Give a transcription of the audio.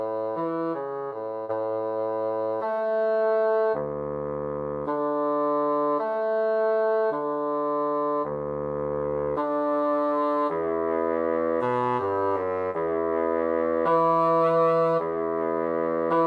(no speech)